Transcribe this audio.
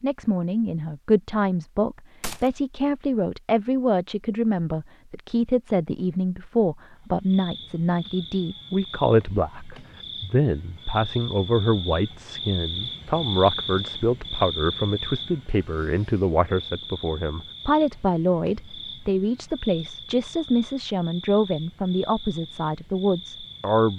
Next morning, in her Good Times book, Betty carefully wrote every word she could remember that Keith had said the evening before about knights and knightly deeds. "We call it black." Then, passing over her white skin, Tom Rockford spilt powder from a twisted paper into the water set before him. Piloted by Lloyd, they reached the place just as Mrs. Sherman drove in from the opposite side of the woods. "Our